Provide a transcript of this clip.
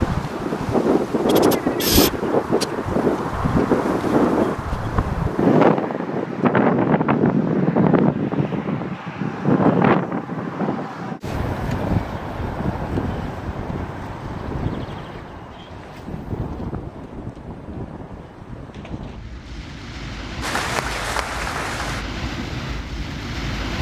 (no speech)